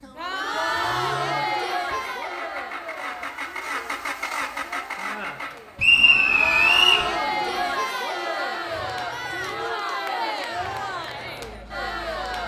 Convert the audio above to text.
(no speech)